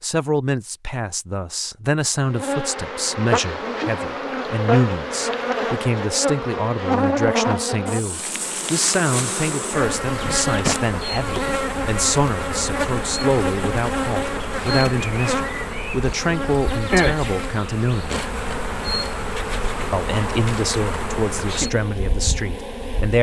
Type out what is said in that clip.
Several minutes passed thus, then a sound of footsteps, measured, heavy, and new ones, became distinctly audible in the direction of St. New. This sound, faint at first, then precise, then heavy, and sonorous, approached slowly, without halt, without intermission, with a tranquil and terrible continuity, and in disorder towards the extremity of the street.